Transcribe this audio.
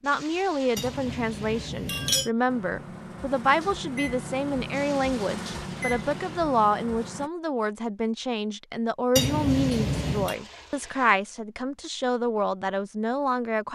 not merely a different translation. Remember, for the Bible should be the same in every language, but a book of the law in which some of the words had been changed and the original meaning destroyed. Jesus Christ had come to show the world that it was no longer a